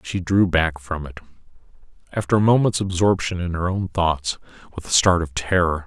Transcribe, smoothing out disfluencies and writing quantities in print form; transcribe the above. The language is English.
She drew back from it. After a moment's absorption in her own thoughts, with a start of terror,